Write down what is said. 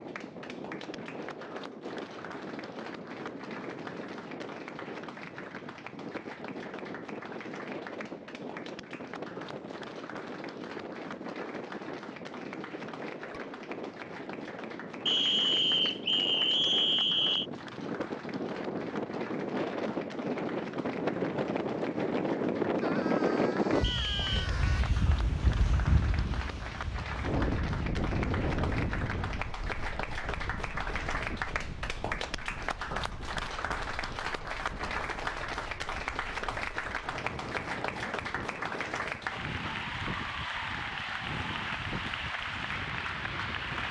(no speech)